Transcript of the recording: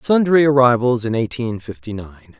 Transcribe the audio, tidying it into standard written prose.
Sundry arrivals in 1859.